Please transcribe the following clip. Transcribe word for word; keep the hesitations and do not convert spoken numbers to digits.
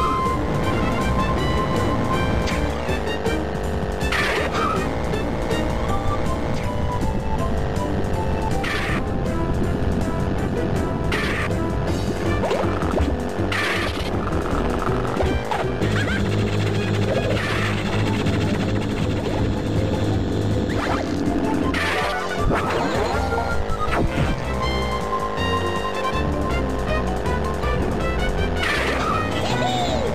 (no speech)